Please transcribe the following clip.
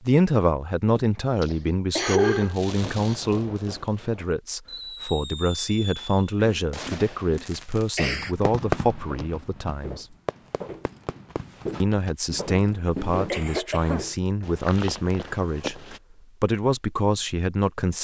The interval had not entirely been bestowed in holding council with his confederates, for De Bracy had found leisure to decorate his person with all the foppery of the times. Ina had sustained her part in this trying scene with undismayed courage, but it was because she had not considered